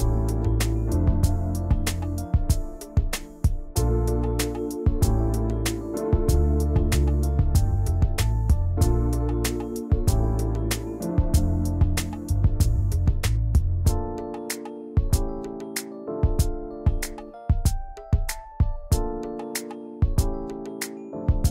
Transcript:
(no speech)